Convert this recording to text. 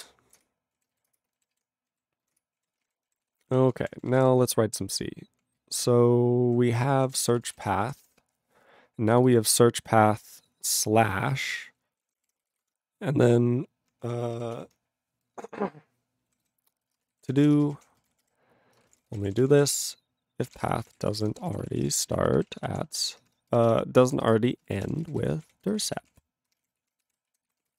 Okay, now let's write some C. So we have search path. Now we have search path slash, and then to do, when we do this, if path doesn't already start at, doesn't already end with dircep.